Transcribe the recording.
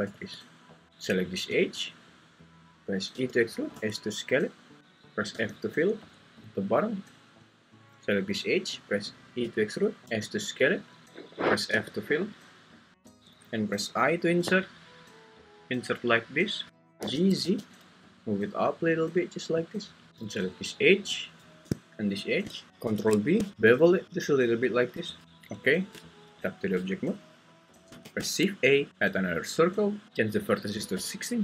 like this. Select this edge, press E to extrude, S to scale it, press F to fill the bottom. Select this edge, press E to extrude, S to scale it, press F to fill, and press I to insert. Insert like this. GZ, move it up a little bit, just like this. And select this edge and this edge. Control B, bevel it just a little bit like this. Okay, tap to the object mode. Press Shift A, add another circle, change the vertices to 16.